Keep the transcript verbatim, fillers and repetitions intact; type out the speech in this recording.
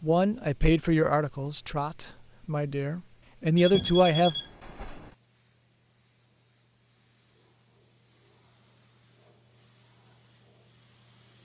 One, I paid for your articles, Trot, my dear. And the other two I have...